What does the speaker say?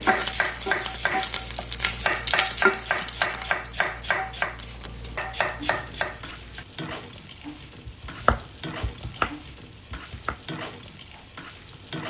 (no speech)